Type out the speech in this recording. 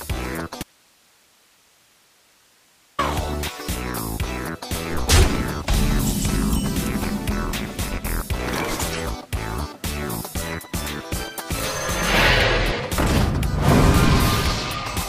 (no speech)